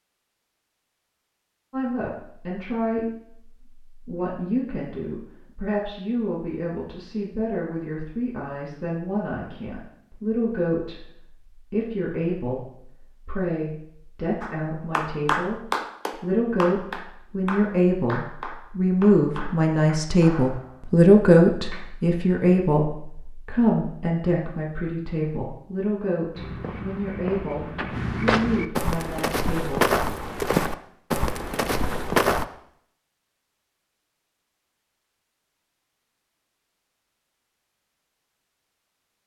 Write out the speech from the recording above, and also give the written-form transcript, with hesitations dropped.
Climb up and try what you can do. Perhaps you will be able to see better with your 3 eyes than 1 eye can. Little goat, if you're able, pray, deck out my table. Little goat, when you're able, remove my nice table. Little goat, if you're able, come and deck my pretty table. Little goat, when you're able, remove my nice table.